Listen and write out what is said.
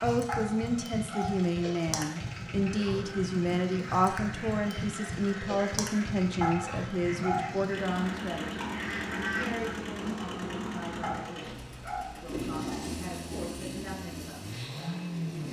Oath was an intensely humane man. Indeed, his humanity often tore in pieces any politic intentions of his which bordered on tragedy.